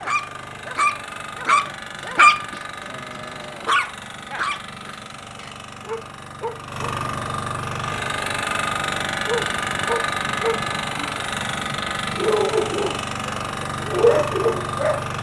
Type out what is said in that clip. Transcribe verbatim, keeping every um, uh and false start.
(no speech)